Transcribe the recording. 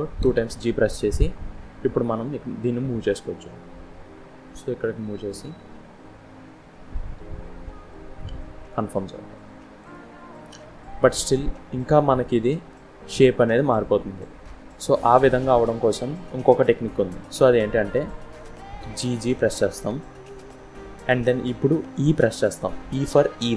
2 times G press చేసి ఇప్పుడు మనం దీన్ని మూవ్ చేసుకోవచ్చు. సో ఇక్కడికి మూవ్ చేసి కన్ఫర్మ్ చేద్దాం. బట్ స్టిల్ ఇంకా మనకి ఇది షేప్ అనేది మారిపోతుంది. సో ఆ విధంగా అవడం కోసం ఇంకొక టెక్నిక్ ఉంది. సో అదేంటంటే GG ప్రెస్ చేస్తాం అండ్ దెన్ ఇప్పుడు E ప్రెస్ చేస్తాం. E for